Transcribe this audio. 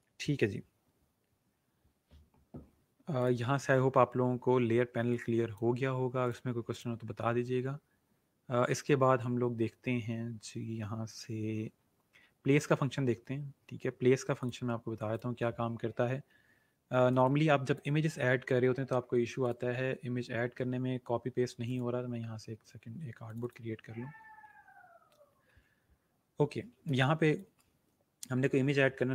ठीक है जी। यहाँ से आई होप आप लोगों को लेयर पैनल क्लियर हो गया होगा। अगर इसमें कोई क्वेश्चन हो तो बता दीजिएगा। इसके बाद हम लोग देखते हैं जी, यहाँ से प्लेस का फंक्शन देखते हैं। ठीक है, प्लेस का फंक्शन मैं आपको बता देता हूँ क्या काम करता है। नॉर्मली आप जब इमेजेस ऐड कर रहे होते हैं तो आपको इशू आता है, इमेज ऐड करने में कॉपी पेस्ट नहीं हो रहा। तो मैं यहाँ से एक सेकंड एक आर्टबोर्ड क्रिएट कर लूँ। ओके, यहाँ पे हमने कोई इमेज ऐड करना